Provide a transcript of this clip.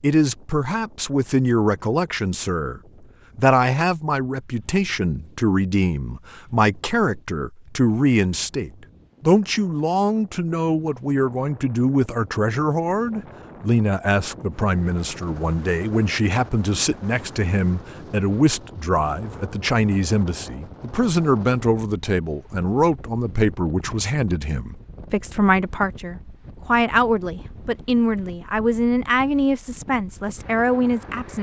"It is perhaps within your recollection, sir, that I have my reputation to redeem, my character to reinstate." "Don't you long to know what we are going to do with our treasure hoard?" Lena asked the Prime Minister one day when she happened to sit next to him at a whist drive at the Chinese Embassy. The prisoner bent over the table and wrote on the paper which was handed him. "Fixed for my departure. Quiet outwardly, but inwardly I was in an agony of suspense lest Arowhena's absence